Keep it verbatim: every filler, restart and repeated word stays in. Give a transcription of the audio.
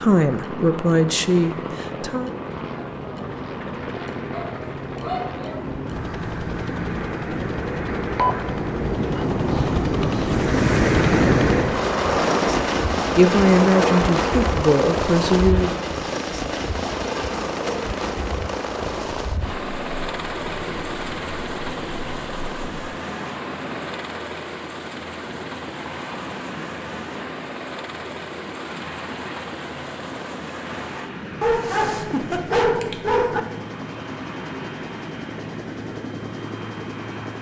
"Time," replied she, "time if I imagined you capable of persevering."